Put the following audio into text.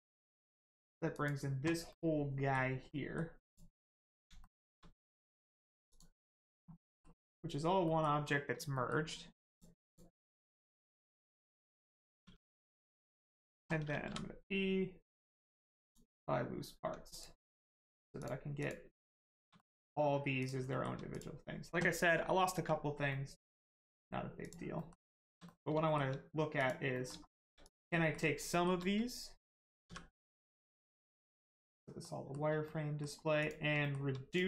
That brings in this whole guy here, which is all one object that's merged. And then I'm going to B by loose parts so that I can get all these as their own individual things. Like I said, I lost a couple things, not a big deal. But what I want to look at is, can I take some of these, so this all the wireframe display, and reduce